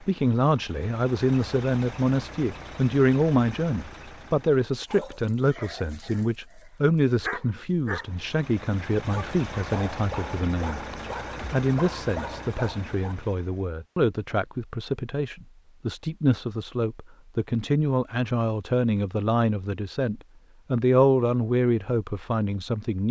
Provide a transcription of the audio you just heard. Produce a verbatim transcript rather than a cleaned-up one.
Speaking largely, I was in the Cevennes at Monastier, and during all my journey. But there is a strict and local sense in which only this confused and shaggy country at my feet has any title to the name, and in this sense the peasantry employ the word. I followed the track with precipitation. The steepness of the slope, the continual agile turning of the line of the descent, and the old unwearied hope of finding something